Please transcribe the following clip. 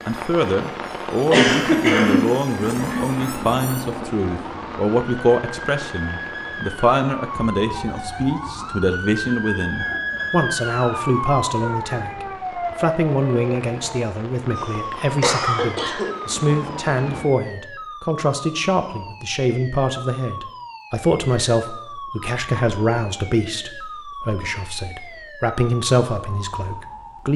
And further, all beautiful in the long run only finds of truth, or what we call expression, the finer accommodation of speech to that vision within. Once an owl flew past along the Tanak, flapping one wing against the other rhythmically at every second beat. The smooth, tanned forehead contrasted sharply with the shaven part of the head. I thought to myself, Lukashka has roused a beast, Ergushov said, wrapping himself up in his cloak.